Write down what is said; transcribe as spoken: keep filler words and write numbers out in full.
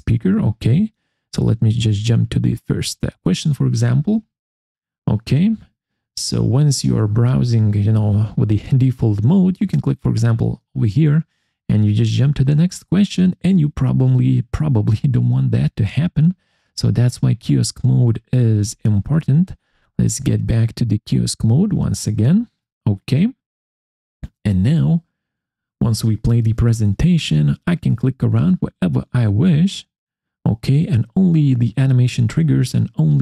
speaker. Okay, so let me just jump to the first question, for example. Okay, so once you are browsing, you know, with the default mode, you can click, for example, over here, and you just jump to the next question, and you probably, probably don't want that to happen. So that's why kiosk mode is important. Let's get back to the kiosk mode once again. Okay. And now, once we play the presentation, I can click around wherever I wish. Okay. And only the animation triggers and only